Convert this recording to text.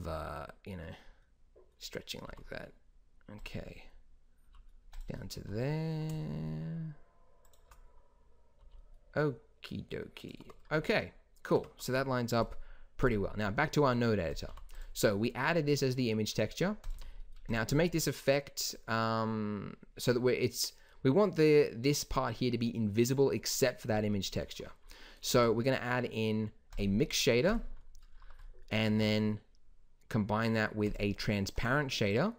you know, stretching like that. Okay, down to there. Okie dokie. Okay, cool. So that lines up pretty well. Now back to our node editor. So we added this as the image texture. Now to make this effect, so that we want this part here to be invisible except for that image texture. So we're going to add in a mix shader and then combine that with a transparent shader.